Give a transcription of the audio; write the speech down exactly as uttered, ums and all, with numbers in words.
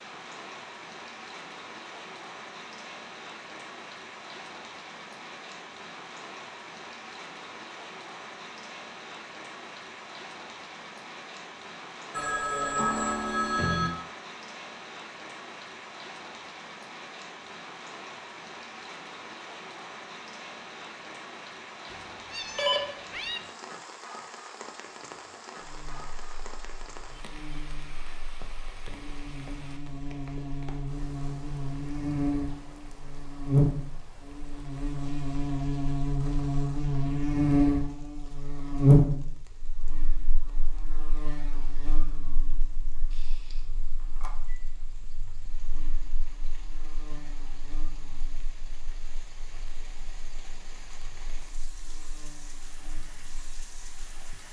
(no speech)